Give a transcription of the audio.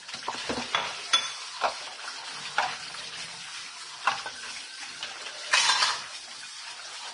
(no speech)